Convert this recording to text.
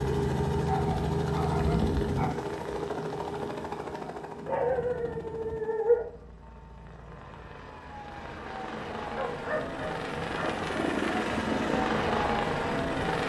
(no speech)